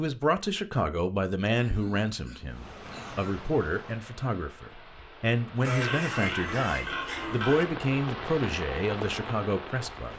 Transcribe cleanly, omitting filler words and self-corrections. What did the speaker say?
He was brought to Chicago by the man who ransomed him, a reporter and photographer, and when his benefactor died, the boy became the protege of the Chicago Press Club.